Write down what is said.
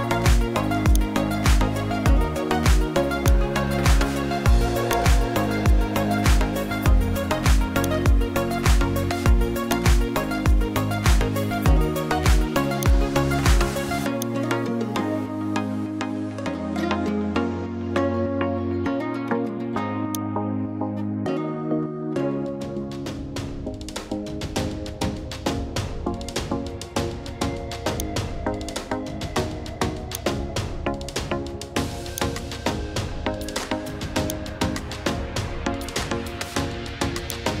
(no speech)